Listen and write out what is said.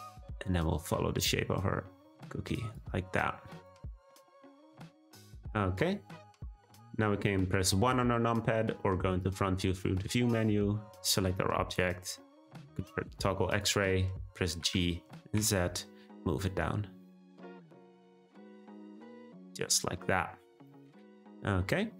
And then we'll follow the shape of her cookie like that. Okay. Now we can press 1 on our numpad or go into front view through the view menu, select our object, toggle X-ray, press G and Z, move it down. Just like that. Okay.